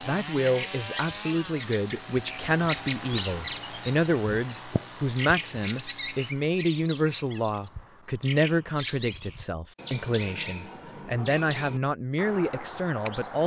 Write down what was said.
That will is absolutely good which cannot be evil. In other words, whose maxim, if made a universal law, could never contradict itself. Inclination. And then I have not merely external but